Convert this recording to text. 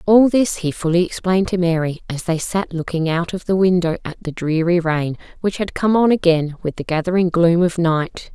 All this he fully explained to Mary as they sat looking out of the window at the dreary rain, which had come on again with the gathering gloom of night.